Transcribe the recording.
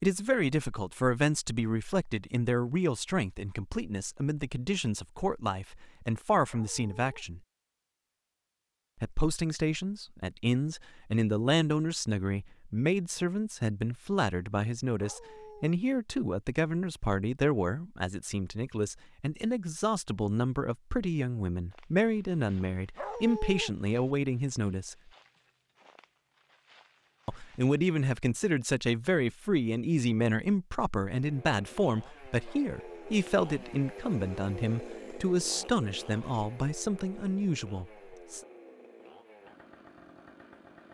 It is very difficult for events to be reflected in their real strength and completeness amid the conditions of court life and far from the scene of action. At posting stations, at inns, and in the landowner's snuggery, maidservants had been flattered by his notice, and here too at the governor's party there were, as it seemed to Nicholas, an inexhaustible number of pretty young women, married and unmarried, impatiently awaiting his notice, and would even have considered such a very free and easy manner improper and in bad form, but here he felt it incumbent on him to astonish them all by something unusual,